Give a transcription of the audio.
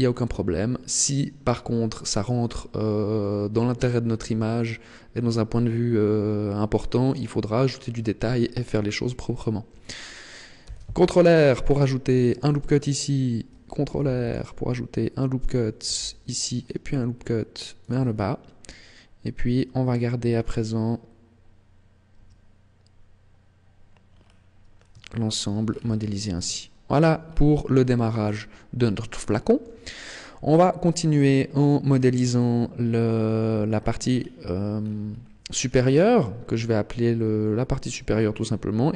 il n'y a aucun problème. Si par contre ça rentre dans l'intérêt de notre image et dans un point de vue important, il faudra ajouter du détail et faire les choses proprement. CTRL R pour ajouter un loop cut ici, CTRL R pour ajouter un loop cut ici et puis un loop cut vers le bas. Et puis on va garder à présent l'ensemble modélisé ainsi. Voilà pour le démarrage de notre flacon. On va continuer en modélisant la partie supérieure, que je vais appeler la partie supérieure tout simplement.